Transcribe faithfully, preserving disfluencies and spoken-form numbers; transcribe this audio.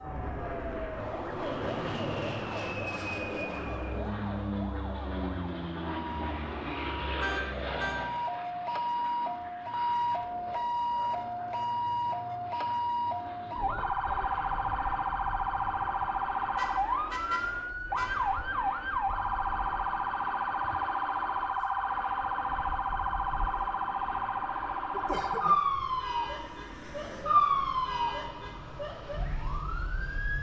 (no speech)